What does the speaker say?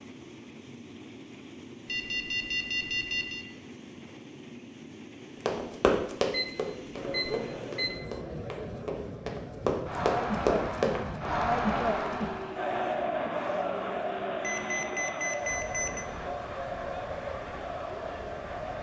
(no speech)